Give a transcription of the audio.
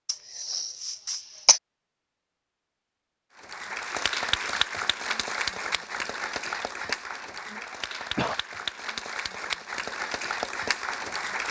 (no speech)